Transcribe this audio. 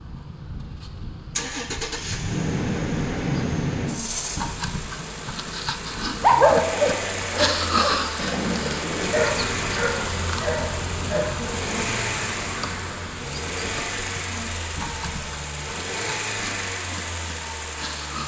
(no speech)